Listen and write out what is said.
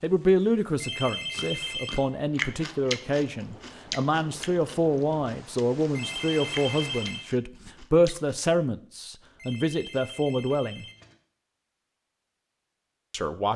It would be a ludicrous occurrence if, upon any particular occasion, a man's 3 or 4 wives or a woman's 3 or 4 husbands should burst their cerements and visit their former dwelling. Sure.